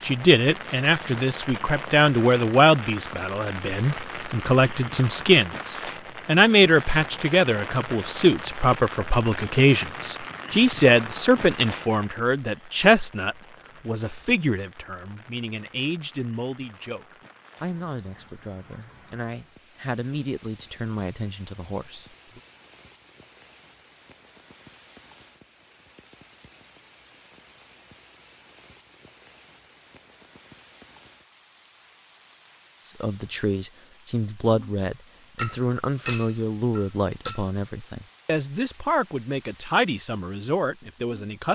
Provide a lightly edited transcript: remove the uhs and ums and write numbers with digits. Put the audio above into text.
She did it, and after this we crept down to where the wild beast battle had been and collected some skins. And I made her patch together a couple of suits proper for public occasions. She said the serpent informed her that chestnut was a figurative term, meaning an aged and moldy joke. I am not an expert driver, and I had immediately to turn my attention to the horse. Of the trees seemed blood red and threw an unfamiliar lurid light upon everything. As this park would make a tidy summer resort if there was any